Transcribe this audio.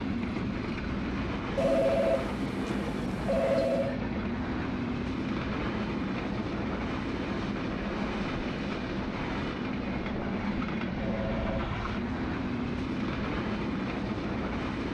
(no speech)